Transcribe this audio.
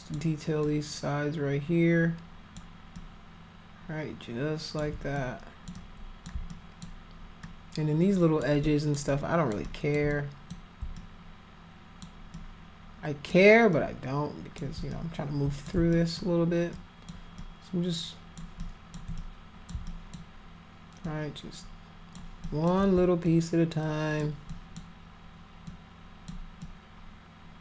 detail these sides right here. Right, just like that. And then these little edges and stuff, I don't really care. I care, but I don't, because, you know, I'm trying to move through this a little bit. So I'm just, right, just one little piece at a time.